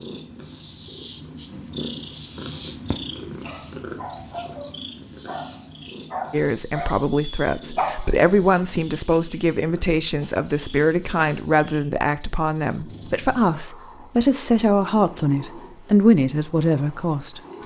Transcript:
Fears and probably threats, but everyone seemed disposed to give invitations of the spirited kind rather than to act upon them. But for us, let us set our hearts on it, and win it at whatever cost.